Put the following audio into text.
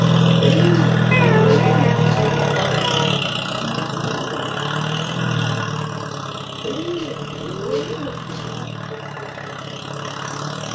(no speech)